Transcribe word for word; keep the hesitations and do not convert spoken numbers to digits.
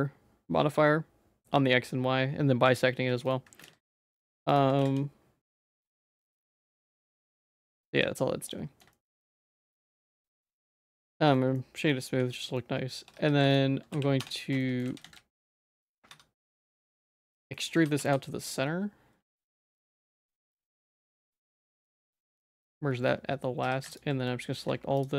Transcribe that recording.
modifier on the X and Y, and then bisecting it as well. Um, yeah, that's all it's doing. Um, shade it smooth, just look nice. And then I'm going to extrude this out to the center. Merge that at the last, and then I'm just going to select all the